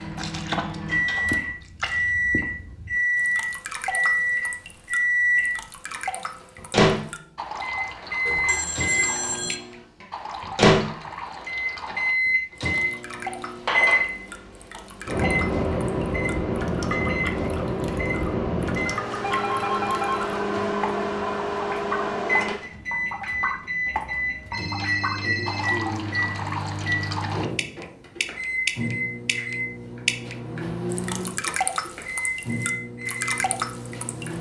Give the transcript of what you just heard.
(no speech)